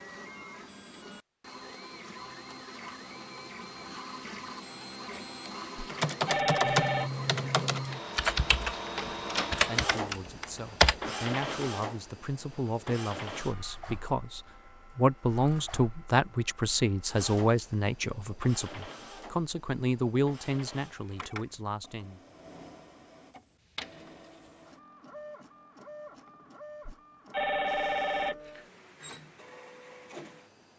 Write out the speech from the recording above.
And towards itself. A natural love is the principle of their love of choice, because what belongs to that which precedes has always the nature of a principle. Consequently, the will tends naturally to its last end.